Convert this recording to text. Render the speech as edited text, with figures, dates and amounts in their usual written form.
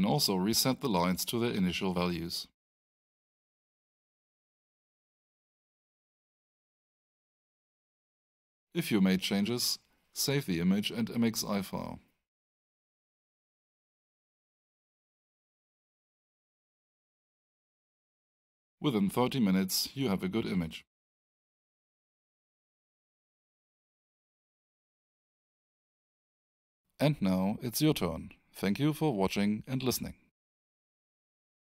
and also reset the lines to their initial values. If you made changes, save the image and MXI file. Within 30 minutes, you have a good image. And now it's your turn. Thank you for watching and listening.